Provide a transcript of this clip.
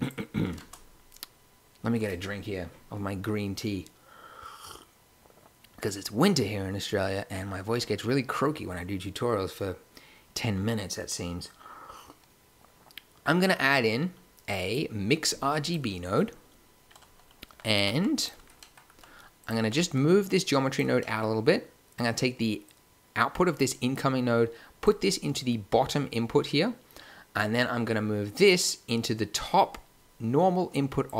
Let me get a drink here of my green tea. Because it's winter here in Australia, and my voice gets really croaky when I do tutorials for 10 minutes, it seems. I'm going to add in a mix RGB node, and I'm going to just move this geometry node out a little bit. I'm going to take the output of this incoming node, put this into the bottom input here, and then I'm going to move this into the top normal input